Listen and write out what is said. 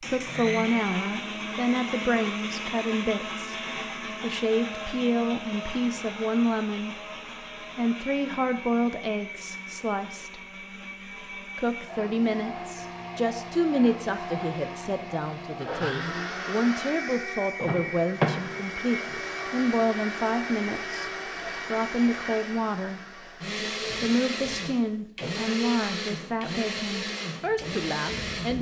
Cook for 1 hour, then add the brains cut in bits, the shaved peel and piece of 1 lemon, and 3 hard boiled eggs sliced. Cook 30 minutes. Just 2 minutes after he had sat down to the table, one terrible thought overwhelmed him completely. Then boil them 5 minutes. Drop into cold water. Remove the skin and lard with fat bacon. First to laugh and